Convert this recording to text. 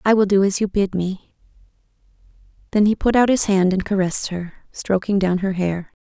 I will do as you bid me." Then he put out his hand and caressed her, stroking down her hair.